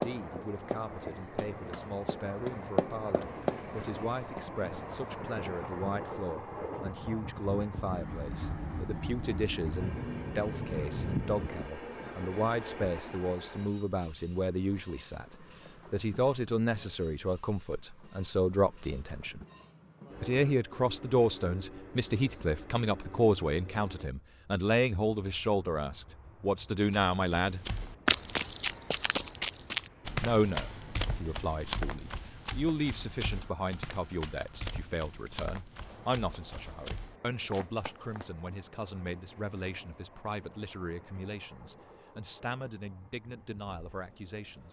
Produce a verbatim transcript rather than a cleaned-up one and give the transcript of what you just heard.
Indeed, he would have carpeted and papered a small spare room for a parlour, but his wife expressed such pleasure at the wide floor and huge glowing fireplace, at the pewter dishes and delf case and dog kennel, and the wide space there was to move about in where they usually sat, that he thought it unnecessary to our comfort, and so dropped the intention. But ere he had crossed the door-stones, Mister Heathcliff, coming up the causeway, encountered him, and laying hold of his shoulder, asked, "What's to do now, my lad?" "No, no," he replied coolly. "You'll leave sufficient behind to cover your debts if you fail to return. I'm not in such a hurry." Earnshaw blushed crimson when his cousin made this revelation of his private literary accumulations, and stammered an indignant denial of her accusations.